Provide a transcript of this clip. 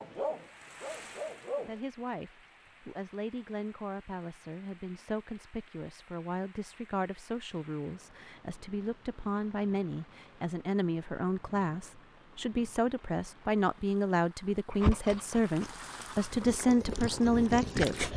that his wife, who as Lady Glencora Palliser had been so conspicuous for a wild disregard of social rules as to be looked upon by many as an enemy of her own class, should be so depressed by not being allowed to be the Queen's head servant as to descend to personal invective.